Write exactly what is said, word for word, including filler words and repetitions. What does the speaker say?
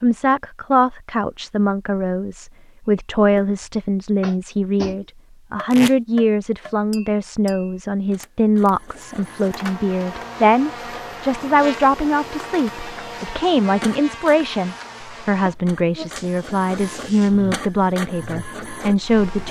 From sackcloth couch the monk arose, with toil his stiffened limbs he reared. A hundred years had flung their snows on his thin locks and floating beard. Then, just as I was dropping off to sleep, it came like an inspiration, her husband graciously replied as he removed the blotting paper and showed the